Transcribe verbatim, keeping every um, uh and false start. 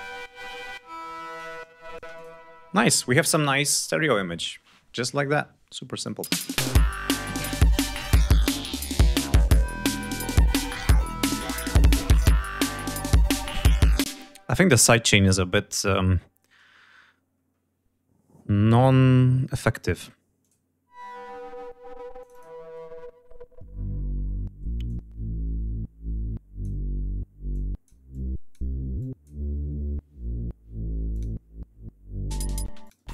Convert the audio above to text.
Nice, we have some nice stereo image. Just like that, super simple. I think the sidechain is a bit um, non-effective.